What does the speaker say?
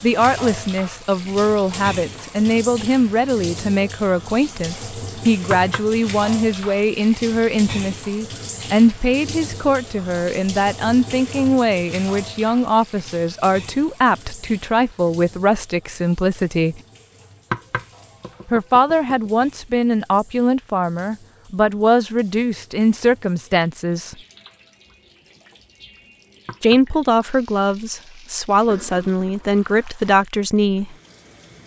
The artlessness of rural habits enabled him readily to make her acquaintance. He gradually won his way into her intimacy, and paid his court to her in that unthinking way in which young officers are too apt to trifle with rustic simplicity. Her father had once been an opulent farmer, but was reduced in circumstances. Jane pulled off her gloves, swallowed suddenly, then gripped the doctor's knee.